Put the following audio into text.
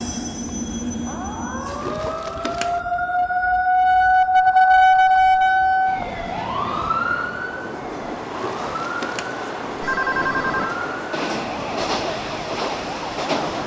(no speech)